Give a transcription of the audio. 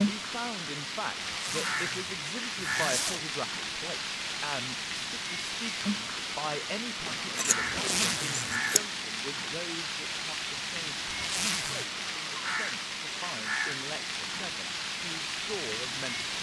We found, in fact, that it was exhibited by a photographic plate, and, strictly speaking, by any particular kind of conjunction with those that have the same plate in the sense defined in Lecture 7, whose store of mental